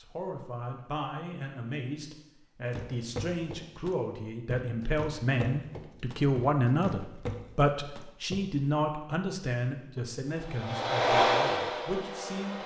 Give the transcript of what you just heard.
horrified by and amazed at the strange cruelty that impels men to kill one another. But she did not understand the significance of the law, which seemed